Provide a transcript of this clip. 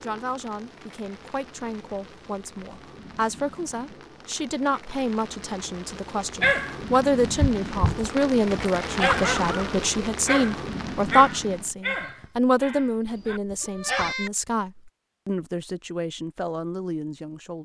Jean Valjean became quite tranquil once more. As for Cosette, she did not pay much attention to the question whether the chimney pot was really in the direction of the shadow which she had seen, or thought she had seen, and whether the moon had been in the same spot in the sky. The burden of their situation fell on Lillian's young shoulders.